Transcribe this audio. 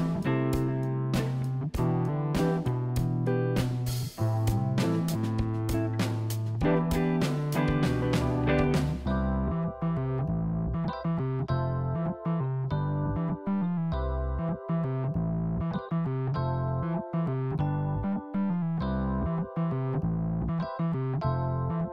(no speech)